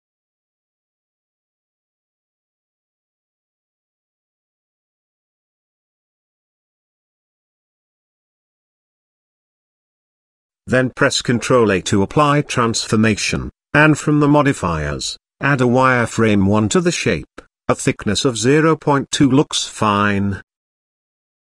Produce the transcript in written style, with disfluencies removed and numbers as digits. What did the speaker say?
Then press Ctrl A to apply transformation, and from the modifiers, add a wireframe 1 to the shape. A thickness of 0.2 looks fine.